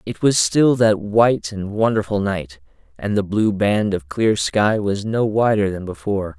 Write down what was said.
It was still that white and wonderful night, and the blue band of clear sky was no wider than before.